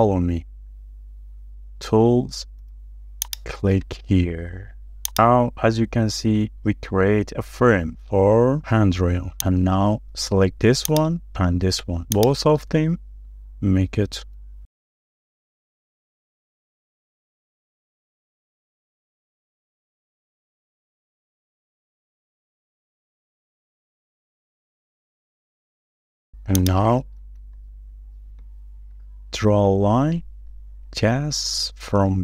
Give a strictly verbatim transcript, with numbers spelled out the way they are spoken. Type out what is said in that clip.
follow me. Tools, click here. Now, as you can see, we create a frame for handrail. And now select this one and this one. Both of them, make it and now draw a line just from